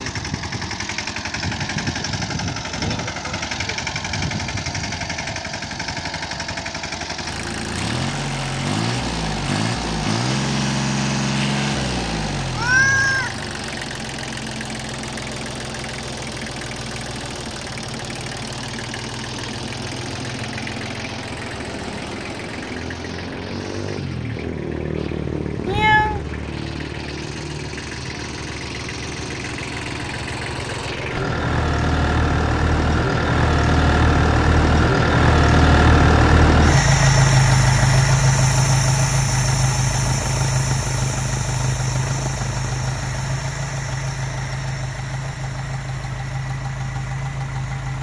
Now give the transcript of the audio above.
(no speech)